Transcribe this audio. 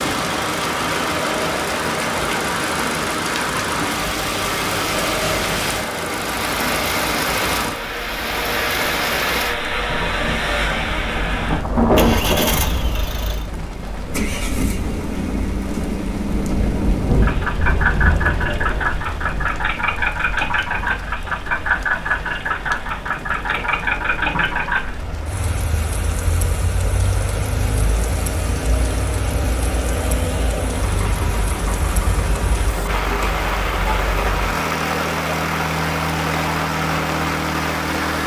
(no speech)